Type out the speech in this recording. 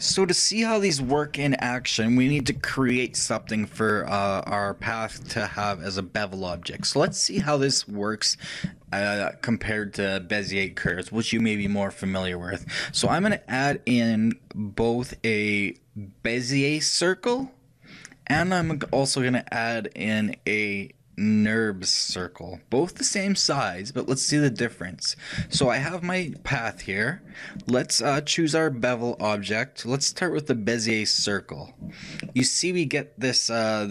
So to see how these work in action, we need to create something for our path to have as a bevel object. So let's see how this works compared to Bezier curves, which you may be more familiar with. So I'm going to add in both a Bezier circle, and I'm also going to add in a NURBS circle, both the same size, but let's see the difference. So I have my path here. Let's choose our bevel object. Let's start with the Bezier circle. You see we get this